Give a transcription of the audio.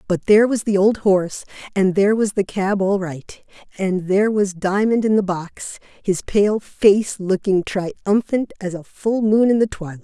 But there was the old horse, and there was the cab all right, and there was Diamond in the box, his pale face looking triumphant as a full moon in the twilight.